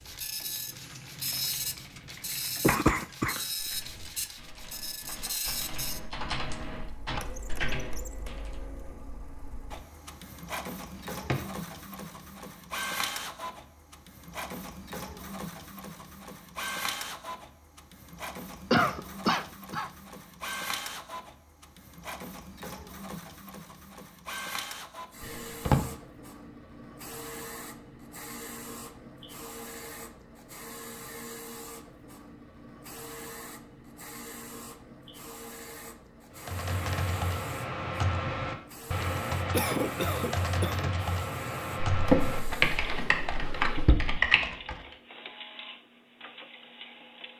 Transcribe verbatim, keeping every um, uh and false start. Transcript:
(no speech)